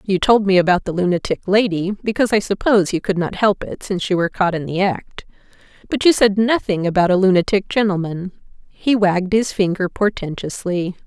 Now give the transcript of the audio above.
You told me about the lunatic lady because I suppose you could not help it since you were caught in the act. But you said nothing about a lunatic gentleman." He wagged his finger portentously.